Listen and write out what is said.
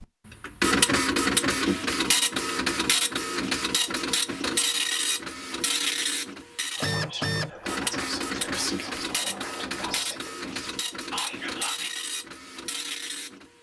(no speech)